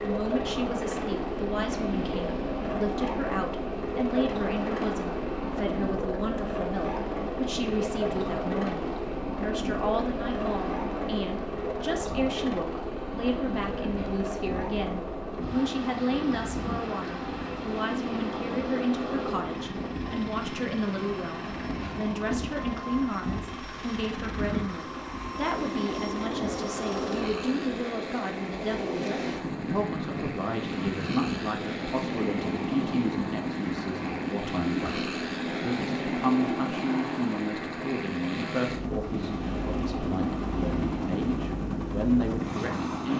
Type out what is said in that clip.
The moment she was asleep, the wise woman came, lifted her out, and laid her in her bosom, fed her with a wonderful milk, which she received without knowing it, nursed her all the night long, and, just ere she woke, laid her back in the blue sphere again. When she had lain thus for a while, the wise woman carried her into her cottage, and washed her in the little well, then dressed her in clean garments, and gave her bread and milk. That would be as much as to say we would do the will of God when the devil was up. Talks of the bride here as much like as possible into the beauties and excellences of wartime life, which has become the fashion from the most according in the first authors of this polite age, when they would correct